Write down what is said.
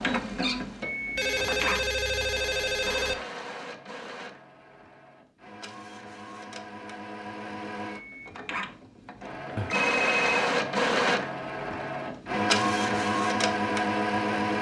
(no speech)